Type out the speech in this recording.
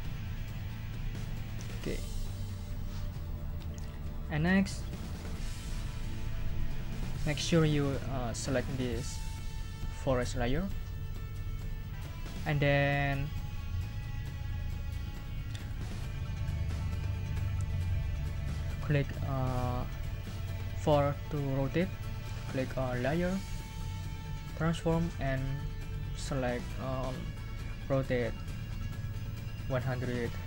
Okay, and next, make sure you select this forest layer, and then click for to rotate, click layer, transform, and select rotate 180